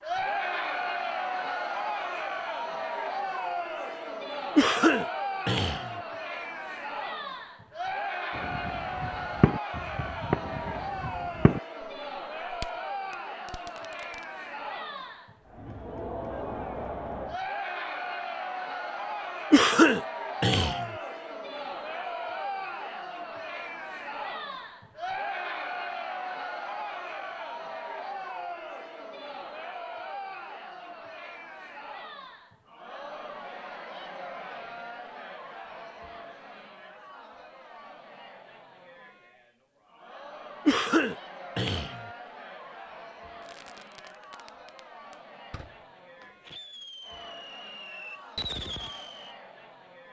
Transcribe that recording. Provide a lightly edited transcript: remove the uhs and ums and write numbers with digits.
(no speech)